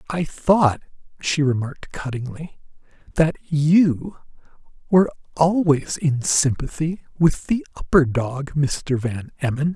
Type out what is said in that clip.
"I thought," she remarked cuttingly, "that you were always in sympathy with the upper dog, Mr. Van Emmon."